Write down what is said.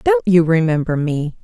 Don't you remember me?